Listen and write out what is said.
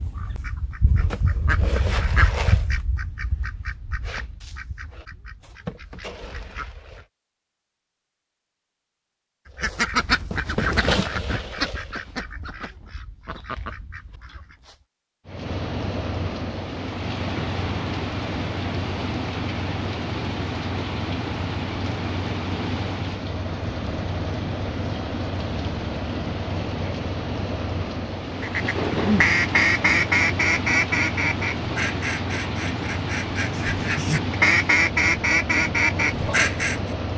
(no speech)